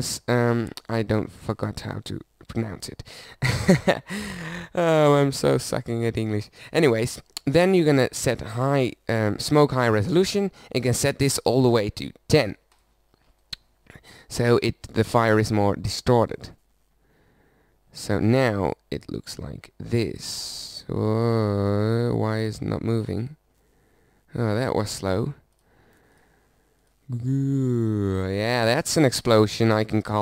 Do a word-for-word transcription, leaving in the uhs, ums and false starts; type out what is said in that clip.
Um, I don't forgot how to pronounce it. Oh, I'm so sucking at English. Anyways, then you're gonna set high um, smoke high resolution. You can set this all the way to ten, so it the fire is more distorted. So now it looks like this. Oh, why is it not moving? Oh, that was slow. Ooh, yeah, that's an explosion I can call.